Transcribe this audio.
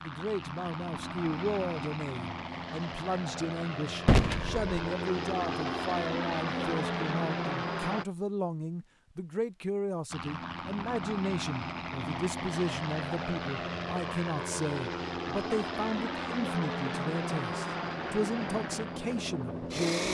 The great Malmowski roared amain, and plunged in anguish, shunning every dart of fire-line first remarked on account of the longing, the great curiosity, imagination, or the disposition of the people, I cannot say, but they found it infinitely to their taste. 'Twas intoxication of joy